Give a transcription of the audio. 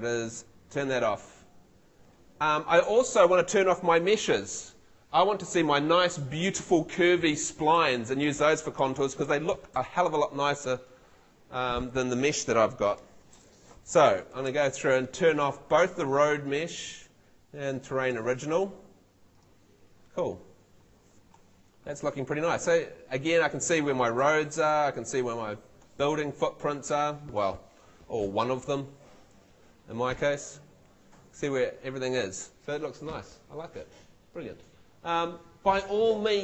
Turn that off. I also want to turn off my meshes. I want to see my nice, beautiful, curvy splines and use those for contours because they look a hell of a lot nicer than the mesh that I've got. So I'm going to go through and turn off both the road mesh and terrain original. Cool. That's looking pretty nice. So again, I can see where my roads are. I can see where my building footprints are. Well, or one of them in my case. See where everything is. So it looks nice. I like it. Brilliant. By all means,